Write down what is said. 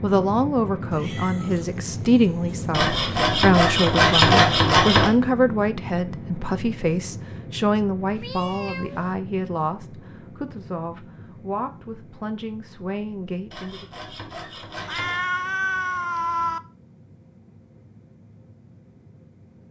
with a long overcoat on his exceedingly soft, round-shouldered body, with uncovered white head and puffy face showing the white ball of the eye he had lost. Kutuzov walked with plunging, swaying gait into the